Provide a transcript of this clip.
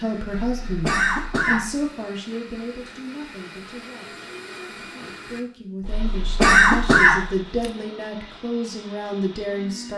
help her husband, and so far she had been able to do nothing but to watch, breaking with anguish the meshes of the deadly net closing round the daring